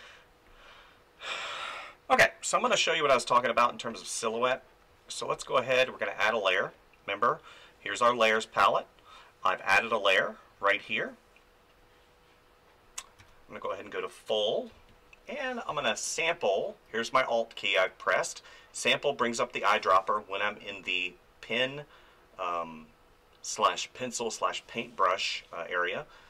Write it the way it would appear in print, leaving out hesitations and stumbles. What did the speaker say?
Okay, so I'm going to show you what I was talking about in terms of silhouette. So let's go ahead, we're going to add a layer. Remember, here's our layers palette. I've added a layer right here. I'm going to go ahead and go to full, and I'm going to sample. Here's my Alt key I've pressed. Sample brings up the eyedropper when I'm in the pen /pencil/paintbrush area.